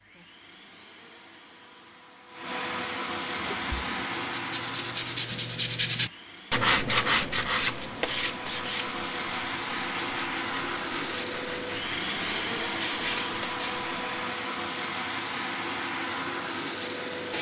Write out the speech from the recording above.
(no speech)